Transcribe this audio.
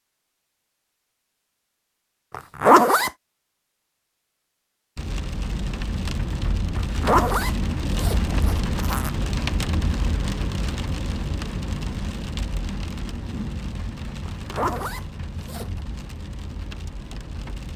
(no speech)